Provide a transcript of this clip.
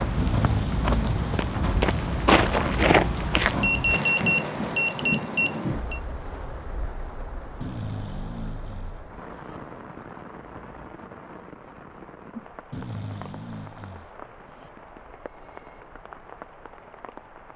(no speech)